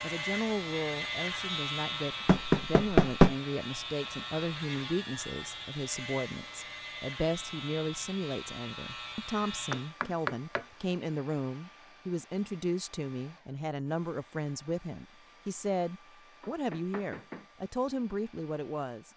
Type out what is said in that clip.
As a general rule, Edison does not get genuinely angry at mistakes and other human weaknesses of his subordinates. At best, he merely simulates anger. Thompson, Kelvin, came in the room. He was introduced to me and had a number of friends with him. He said, "What have you here?" I told him briefly what it was.